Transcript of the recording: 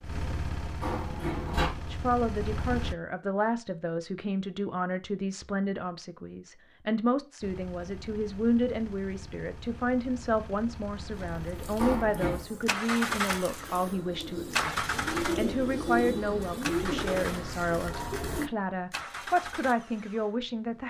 which followed the departure of the last of those who came to do honor to these splendid obsequies, and most soothing was it to his wounded and weary spirit to find himself once more surrounded only by those who could read in a look all he wished to express, and who required no welcome to share in the sorrow of Clara. What could I think of your wishing that the